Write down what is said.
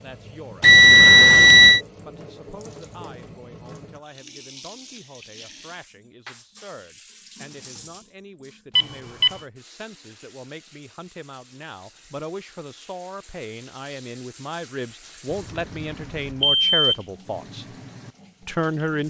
That's your answer. But to suppose that I am going home till I have given Don Quixote a thrashing is absurd, and it is not any wish that he may recover his senses that will make me hunt him out now, but a wish for the sore pain I am in with my ribs won't let me entertain more charitable thoughts. Turn her into